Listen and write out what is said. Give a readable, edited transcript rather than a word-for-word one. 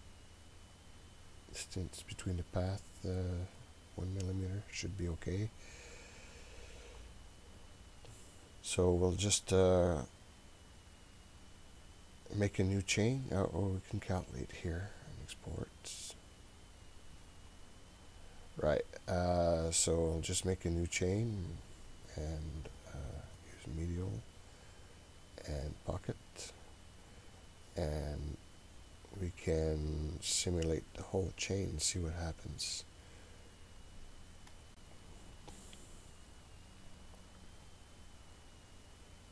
distance between the path, 1 millimeter should be okay. So we'll just make a new chain, or we can calculate here and export. Right, so we'll just make a new chain and use medial and pocket, and we can simulate the whole chain and see what happens.